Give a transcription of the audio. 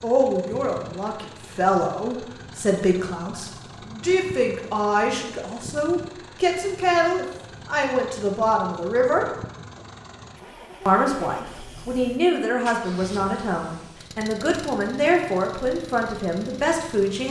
Oh, you're a lucky fellow, said Big Clouds. Do you think I should also get some cattle if I went to the bottom of the river? Farmer's wife, when he knew that her husband was not at home, and the good woman therefore put in front of him the best food she